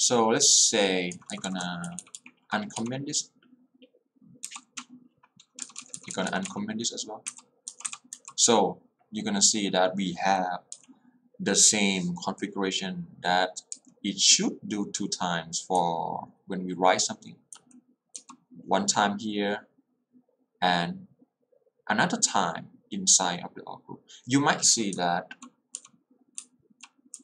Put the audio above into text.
So let's say I'm gonna uncomment this. You're gonna uncomment this as well. So you're gonna see that we have the same configuration that it should do 2 times for when we write something. 1 time here and another time inside of the awk group. You might see that